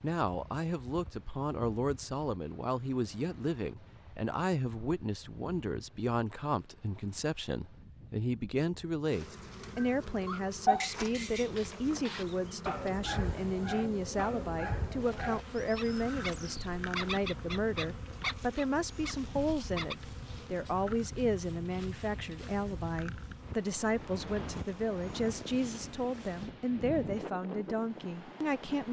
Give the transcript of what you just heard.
Now I have looked upon our Lord Solomon while he was yet living, and I have witnessed wonders beyond compt and conception. And he began to relate. An airplane has such speed that it was easy for Woods to fashion an ingenious alibi to account for every minute of his time on the night of the murder, but there must be some holes in it. There always is in a manufactured alibi. The disciples went to the village as Jesus told them, and there they found a donkey. I can't